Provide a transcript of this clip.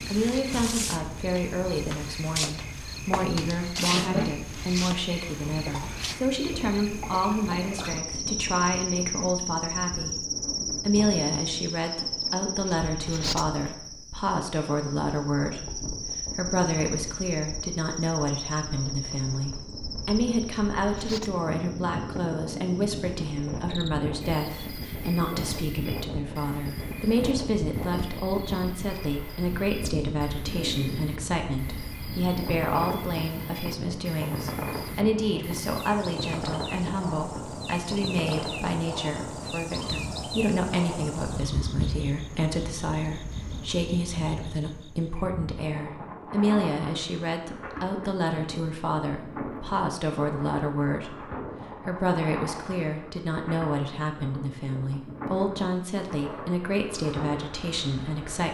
Amelia found him up very early the next morning, more eager, more hectic, and more shaky than ever. So she determined with all her might and strength to try and make her old father happy. Amelia, as she read out the letter to her father, paused over the latter word. Her brother, it was clear, did not know what had happened in the family. Emmy had come out to the door in her black clothes and whispered to him of her mother's death, and not to speak of it to their father. The Major's visit left old John Sedley in a great state of agitation and excitement. He had to bear all the blame of his misdoings, and indeed was so utterly gentle and humble as to be made by nature for a victim. "You don't know anything about business, my dear," answered the sire, shaking his head with an important air. Amelia, as she read out the letter to her father, paused over the latter word. Her brother, it was clear, did not know what had happened in the family. Old John Sedley, in a great state of agitation and excitement,